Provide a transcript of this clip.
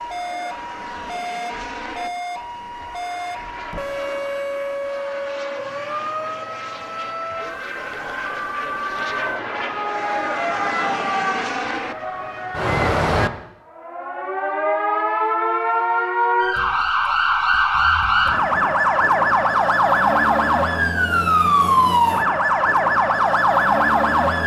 (no speech)